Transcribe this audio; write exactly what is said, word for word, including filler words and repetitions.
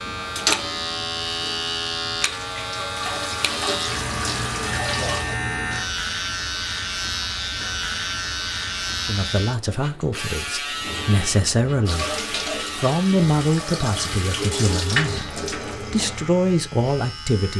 Of the latter faculties, necessarily, from the moral capacity of the human mind, destroys all activity